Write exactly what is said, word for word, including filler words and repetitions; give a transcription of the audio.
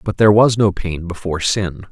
But there was no pain before sin.